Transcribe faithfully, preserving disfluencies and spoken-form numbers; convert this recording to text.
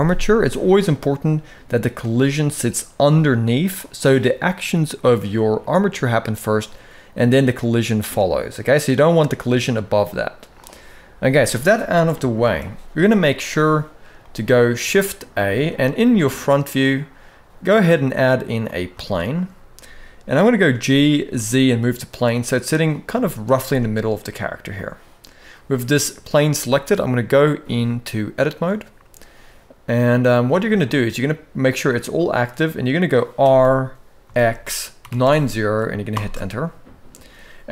armature, it's always important that the collision sits underneath, so the actions of your armature happen first and then the collision follows. Okay, so you don't want the collision above that. Okay, so with that out of the way, you're going to make sure to go Shift A, and in your front view, go ahead and add in a plane. And I'm going to go G, Z and move to plane, so it's sitting kind of roughly in the middle of the character here. With this plane selected, I'm going to go into edit mode. And um, what you're going to do is you're going to make sure it's all active, and you're going to go R X ninety and you're going to hit enter.